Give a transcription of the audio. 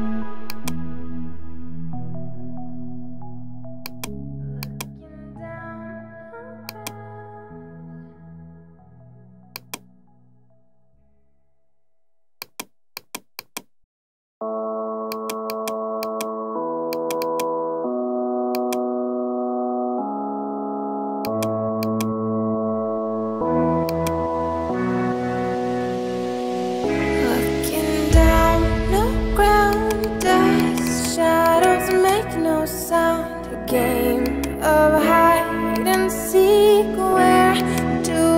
No sound, a game of hide and seek. Where